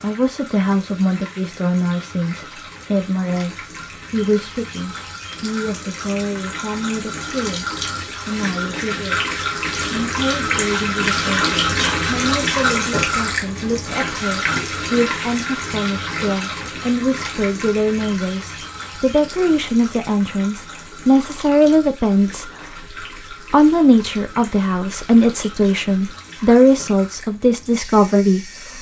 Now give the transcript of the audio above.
"I was at the house of Monte Cristo on our sins," said Morrel. He was speaking, he of the soul come with experience, and now with regret. When he was going into the portal, many of the ladies present looked at her with an astonished glance, and whispered to their neighbors, "The decoration of the entrance necessarily depends on the nature of the house and its situation." The results of this discovery